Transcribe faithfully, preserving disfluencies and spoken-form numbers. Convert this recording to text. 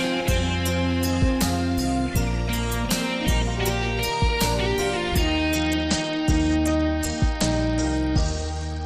(no speech)